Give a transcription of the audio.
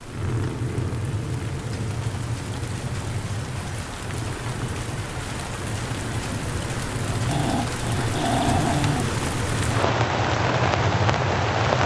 (no speech)